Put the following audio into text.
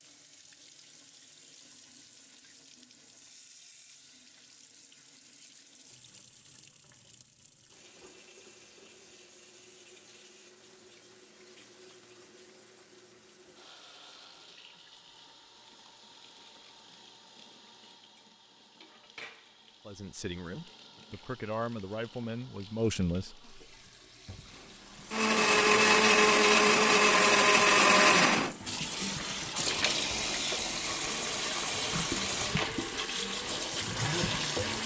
Pleasant sitting room. The crooked arm of the rifleman was motionless.